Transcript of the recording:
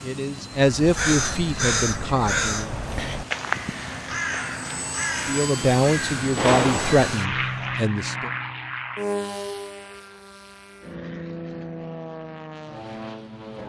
It is as if your feet have been caught in it. Feel the balance of your body threatened and the space.